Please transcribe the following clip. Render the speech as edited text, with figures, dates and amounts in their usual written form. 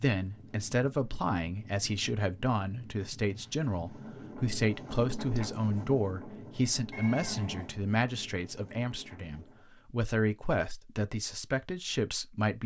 Then, instead of applying, as he should have done, to the States General, who sate close to his own door, he sent a messenger to the magistrates of Amsterdam, with a request that the suspected ships might be